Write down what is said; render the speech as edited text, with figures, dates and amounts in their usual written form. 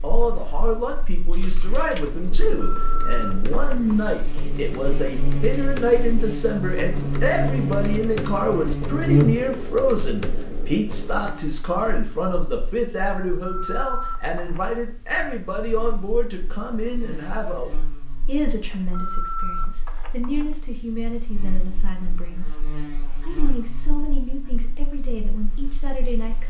All the hard luck people used to ride with him too. And one night, it was a bitter night in December, and everybody in the car was pretty near frozen. Pete stopped his car in front of the Fifth Avenue Hotel and invited everybody on board to come in and have a... It is a tremendous experience, the nearness to humanity that an asylum brings. I'm learning so many new things every day that when each Saturday night